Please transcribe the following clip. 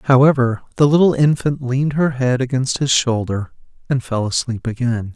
However, the little infant leaned her head against his shoulder and fell asleep again.